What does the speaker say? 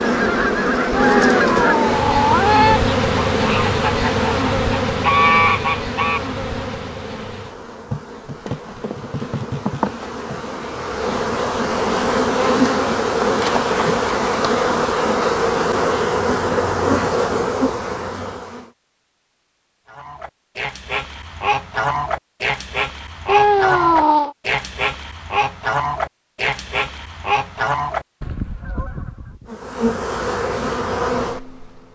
(no speech)